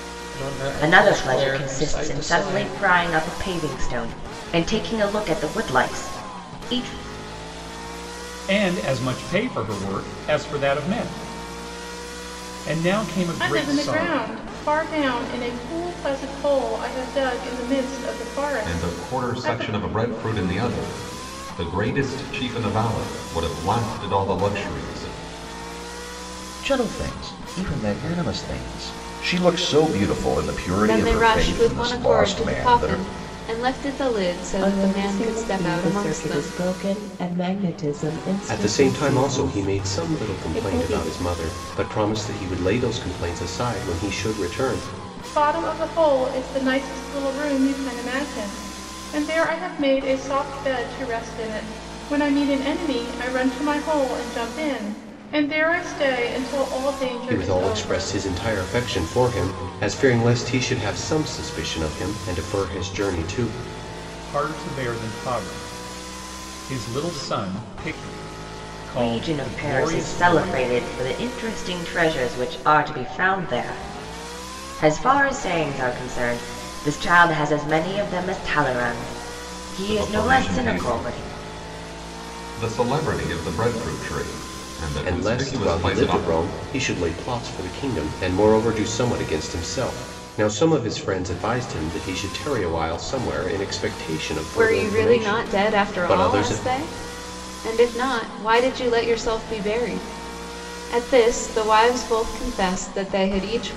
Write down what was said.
Another pleasure consists in suddenly prying up a paving stone and taking a look at the woodlice. And as much pay for her work as for that of men. And now came a great sorrow. I live in the ground, far down, in a cool, pleasant hole I have dug in the midst of the forest. And the quarter section of a breadfruit in the other. The greatest chief in the valley would have laughed at all the luxuries. Gentle things, even magnanimous things. She looked so beautiful in the purity of her faith in this lost man that her... and lifted the lid so that the man could step out amongst them. Broken and magnetism at the same time also he made some little complaint about his mother, but promised that he would lay those complaints aside when he should return. The bottom of the hole is the nicest little room you can imagine, and there I have made a soft bed to rest in it. When I meet an enemy, I run to my hole and jump in, and there I stay until all danger is over. He withal expressed his entire affection for him, as fearing lest he should have some suspicion of him and defer his journey too. Harder to bear than poverty. His little son, Picky, called the region of Paris is celebrated for the interesting treasures which are to be found there. As far as sayings are concerned, this child has as many of them as Talleyrand. He is no less cynical, but the celebrity of the breadfruit tree. And lest, while he lived at Rome, he should lay plots for the kingdom, and moreover do somewhat against himself. Now some of his friends advised him that he should tarry a while somewhere in expectation of further information. Were you really not dead after all, asked they? And if not, why did you let yourself be buried? At this, the wives both confessed that they had each